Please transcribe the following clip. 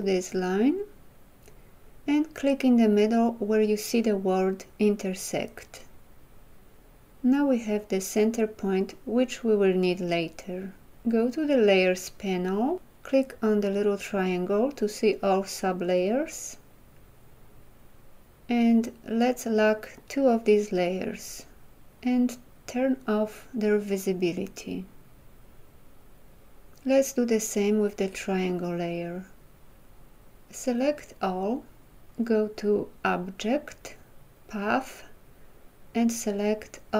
this line and click in the middle where you see the word intersect. Now we have the center point, which we will need later. Go to the Layers panel, click on the little triangle to see all sublayers, and let's lock 2 of these layers and turn off their visibility. Let's do the same with the triangle layer. Select all, go to Object, Path, and select